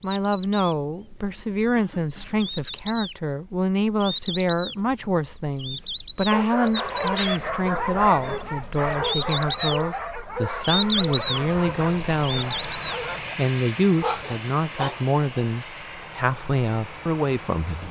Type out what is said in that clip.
My love, no. Perseverance and strength of character will enable us to bear much worse things. But I haven't got any strength at all, said Dora, shaking her curls. The sun was nearly going down, and the youth had not got more than halfway up away from him.